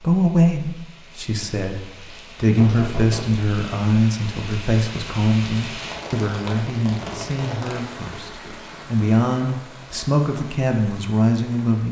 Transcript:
"Go away," she said, digging her fist into her eyes until her face was calm again. Where he had seen her first, and beyond, the smoke of the cabin was rising above the